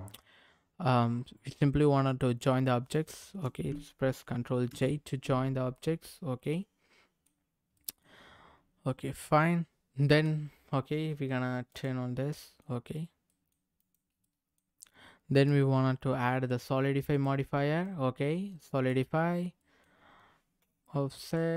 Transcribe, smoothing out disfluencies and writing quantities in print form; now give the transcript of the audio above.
We simply wanted to join the objects. Okay, let's press Ctrl J to join the objects. Okay, fine. Then we're gonna turn on this. Okay, then we wanted to add the solidify modifier. Okay, solidify offset